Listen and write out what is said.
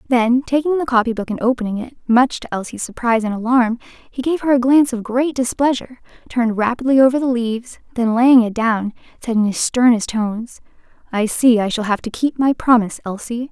Then, taking the copybook and opening it, much to Elsie's surprise and alarm, he gave her a glance of great displeasure, turned rapidly over the leaves, then laying it down, said in his sternest tones, "I see I shall have to keep my promise, Elsie.